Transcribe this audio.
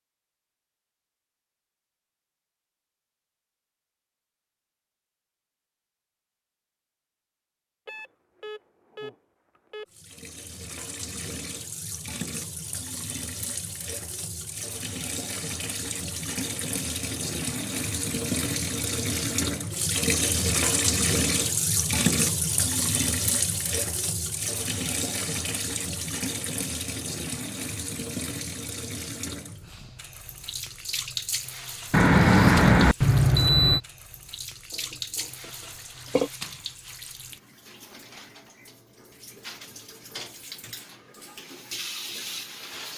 (no speech)